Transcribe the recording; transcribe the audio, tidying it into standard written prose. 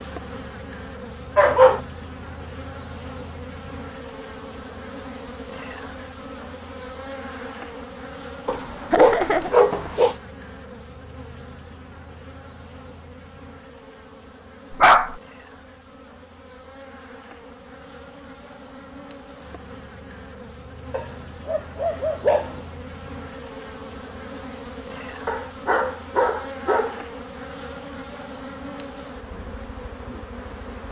(no speech)